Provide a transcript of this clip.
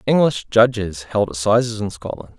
English judges held assizes in Scotland.